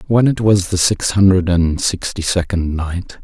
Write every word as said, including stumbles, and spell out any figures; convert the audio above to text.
When it was the six hundred sixty-second night,